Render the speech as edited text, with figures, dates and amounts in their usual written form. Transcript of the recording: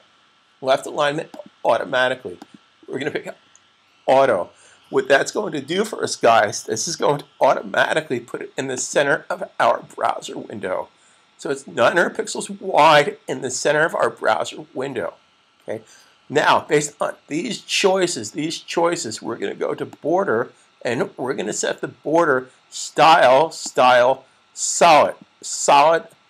left alignment automatically. We're going to pick auto. What that's going to do for us, guys, this is going to automatically put it in the center of our browser window. So it's 900 pixels wide in the center of our browser window. Okay. Now, based on these choices, we're going to go to border, and we're going to set the border style, solid